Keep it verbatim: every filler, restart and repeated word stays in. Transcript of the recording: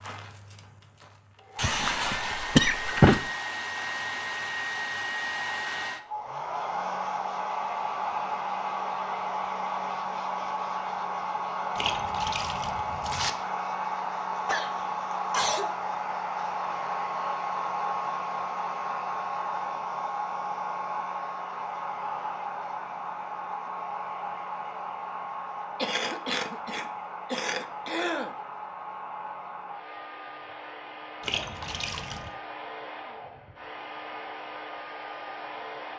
(no speech)